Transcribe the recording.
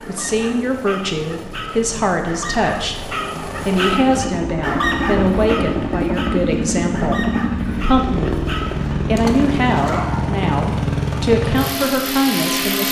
But seeing your virtue, his heart is touched, and he has no doubt been awakened by your good example. Help me, and I knew how, now, to account for her kindness when